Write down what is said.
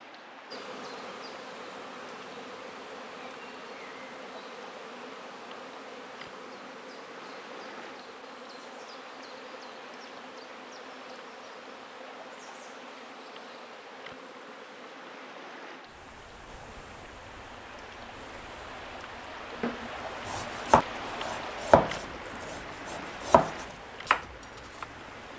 (no speech)